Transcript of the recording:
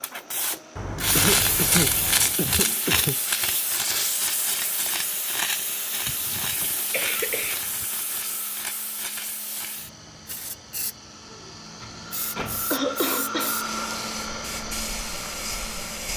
(no speech)